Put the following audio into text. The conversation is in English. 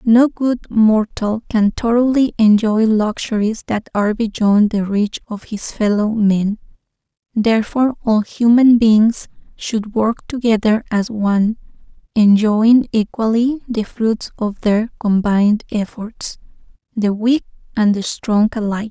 No good mortal can thoroughly enjoy luxuries that are beyond the reach of his fellow men. Therefore, all human beings should work together as one, enjoying equally the fruits of their combined efforts, the weak and the strong alike.